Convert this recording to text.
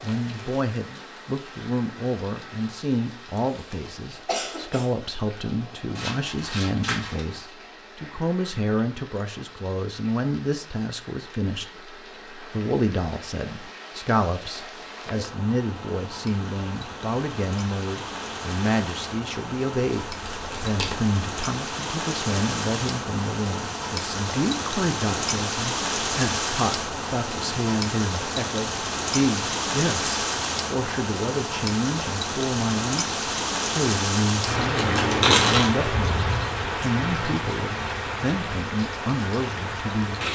When the boy had looked the room over and seen all the faces, Scollops helped him to wash his hands and face, to comb his hair, and to brush his clothes, and when this task was finished, the woolly doll said, "Scollops, as the knitting boy seemed going about again in order your Majesty shall be obeyed." Then turning to Tot, he took his hand and led him from the room. "Yes, indeed," cried Dot, joyfully, as Tot clapped his hands and echoed, "Indeed, yes, for should the weather change and cool my aunt, I will remain still and stand up to him, for my people would then think me unworthy to be